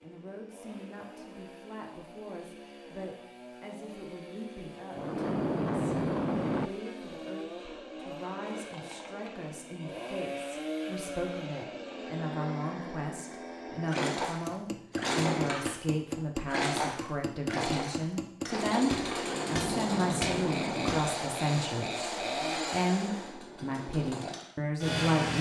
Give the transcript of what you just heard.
and the road seemed not to be flat before us, but as if it were leaping up to us, waiting for the earth to rise and strike us in the face. We spoke of it, and of our long quest, and of our tunnel, and of our escape from the palace of corrective detention. To them, I send my salute across the centuries, and my pity. Prayers of light